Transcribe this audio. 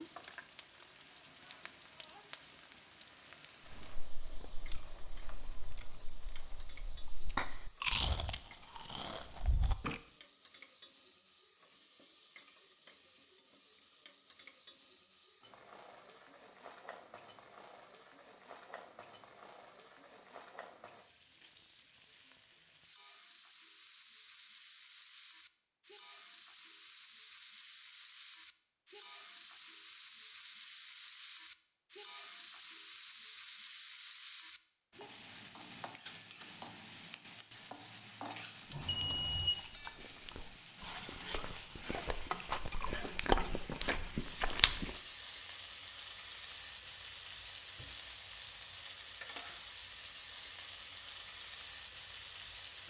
(no speech)